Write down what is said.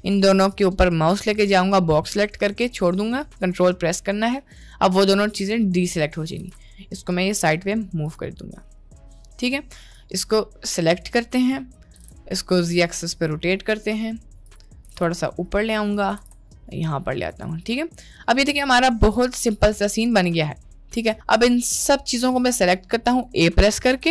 इन दोनों के ऊपर माउस लेके जाऊंगा, बॉक्स सेलेक्ट करके छोड़ दूंगा, कंट्रोल प्रेस करना है। अब वो दोनों चीज़ें डीसेलेक्ट हो जाएंगी। इसको मैं ये साइड पे मूव कर दूंगा। ठीक है, इसको सेलेक्ट करते हैं, इसको जी एक्सिस पे रोटेट करते हैं, थोड़ा सा ऊपर ले आऊँगा, यहाँ पर ले आता हूँ। ठीक है, अब ये देखिए हमारा बहुत सिंपल सा सीन बन गया है। ठीक है, अब इन सब चीज़ों को मैं सेलेक्ट करता हूँ, ए प्रेस करके